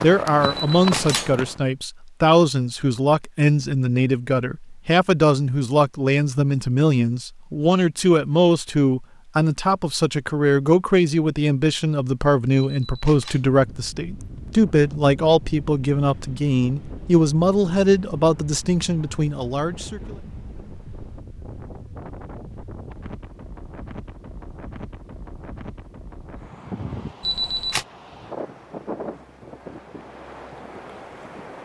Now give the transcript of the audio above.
There are, among such gutter snipes, thousands whose luck ends in the native gutter, half a dozen whose luck lands them into millions, 1 or 2 at most who, on the top of such a career, go crazy with the ambition of the parvenu and propose to direct the state. Stupid, like all people given up to gain, he was muddle-headed about the distinction between a large circular...